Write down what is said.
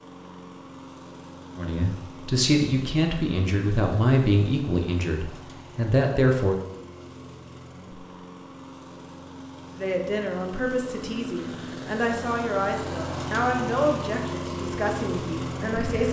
Narnia, to see that you can't be injured without my being equally injured, and that, therefore... Today at dinner on purpose to tease you, and I saw your eyes fill. Now I've no objection to discussing with you, and I say